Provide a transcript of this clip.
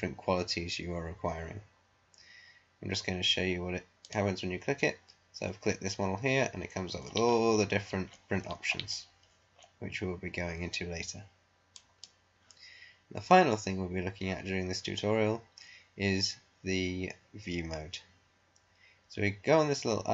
different qualities you are requiring. I'm just going to show you what it happens when you click it. So I've clicked this model here and it comes up with all the different print options, which we'll be going into later. The final thing we'll be looking at during this tutorial is the view mode. So we go on this little